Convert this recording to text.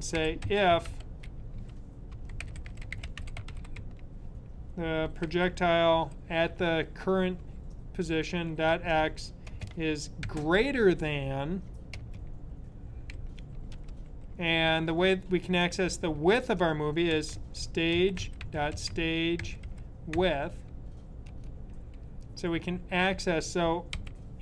say if the projectile at the current position dot x is greater than, and the way we can access the width of our movie is stage.stage width. So we can access, so